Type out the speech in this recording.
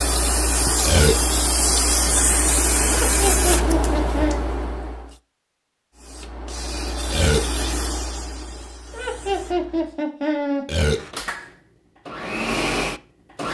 (no speech)